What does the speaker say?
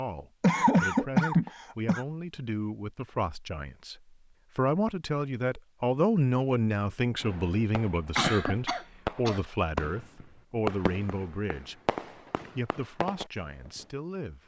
all. But at present we have only to do with the frost giants. For I want to tell you that, although no one now thinks of believing about the serpent, or the flat earth, or the rainbow bridge, yet the frost giants still live.